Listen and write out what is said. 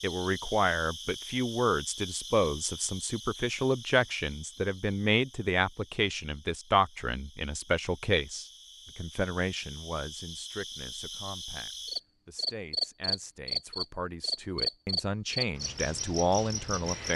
it will require but few words to dispose of some superficial objections that have been made to the application of this doctrine in a special case. The Confederation was, in strictness, a compact. The states, as states, were parties to it, remains unchanged as to all internal affairs.